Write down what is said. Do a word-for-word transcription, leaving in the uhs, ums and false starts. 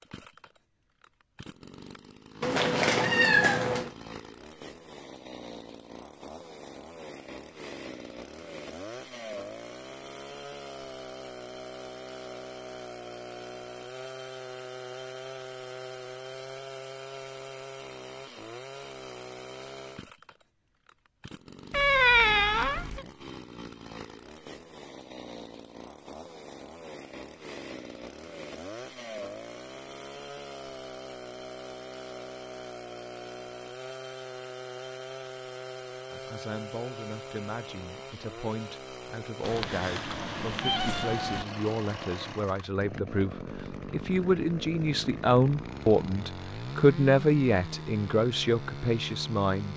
As I am bold enough to imagine it a point out of all doubt from fifty places in your letters where I laid the proof, if you would ingeniously own, important, could never yet engross your capacious mind,